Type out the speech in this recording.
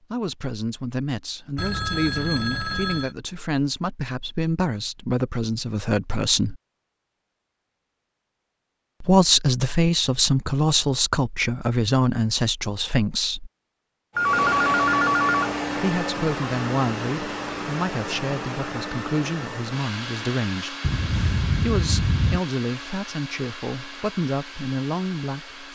I was present when they met, and rose to leave the room, feeling that the two friends might perhaps be embarrassed by the presence of a third person. It was as the face of some colossal sculpture of his own ancestral sphinx. He had spoken then wildly, and might have shared the butler's conclusion that his mind was deranged. He was elderly, fat and cheerful, buttoned up in a long black